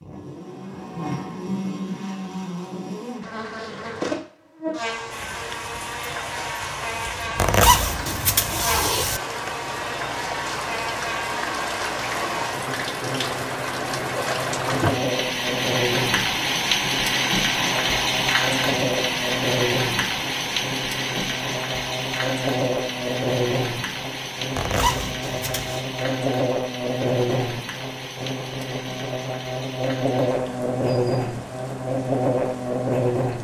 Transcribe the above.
(no speech)